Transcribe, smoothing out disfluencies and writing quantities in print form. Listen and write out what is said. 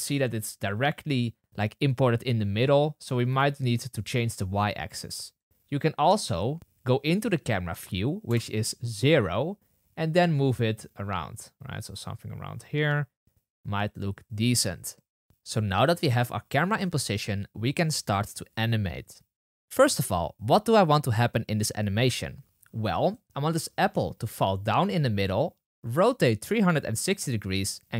see that it's directly like imported in the middle, so we might need to change the y-axis. You can also go into the camera view, which is 0, and then move it around, right? So something around here might look decent. So now that we have our camera in position, we can start to animate. First of all, what do I want to happen in this animation? Well, I want this apple to fall down in the middle, rotate 360 degrees, and